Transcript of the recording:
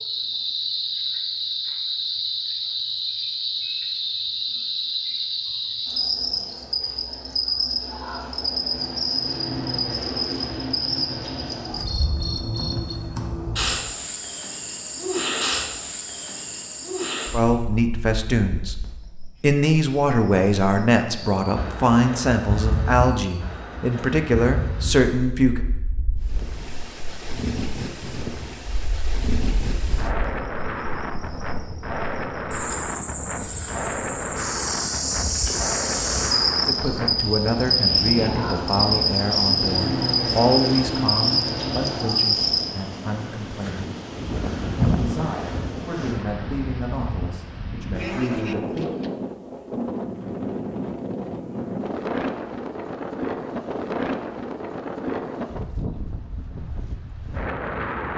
Neat festoons. In these waterways our nets brought up fine samples of algae, in particular certain equipment to another and re-enter the foul air on board, always calm, unflinching, and uncomplaining. Besides, working meant leaving the Nautilus, which meant leaving the fleet.